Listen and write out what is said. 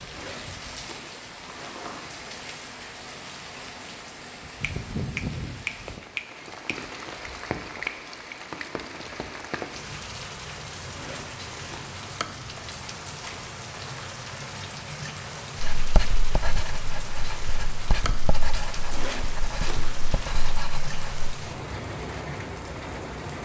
(no speech)